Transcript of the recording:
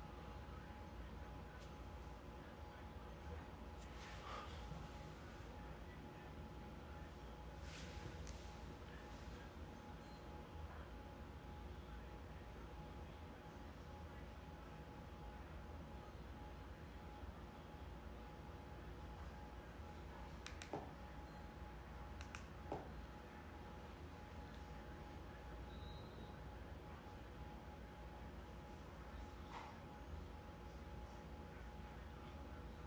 (no speech)